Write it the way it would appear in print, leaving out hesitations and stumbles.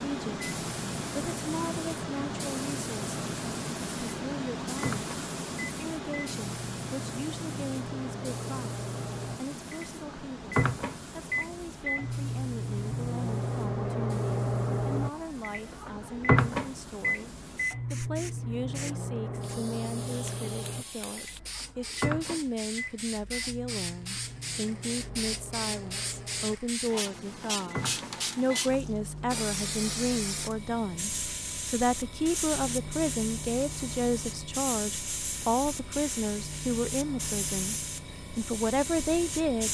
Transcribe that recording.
Egypt, with its marvelous natural resources, its warmer climate, irrigation, which usually guarantees good crops, and its versatile people, has always been preeminently the land of opportunity. In modern life, as in the American story, the place usually seeks the man who is fitted to fill it. If chosen men could never be alone, in deep mid-silence, open-doored with God, no greatness ever had been dreamed or done, so that the keeper of the prison gave to Joseph's charge all the prisoners who were in the prison, and for whatever they did,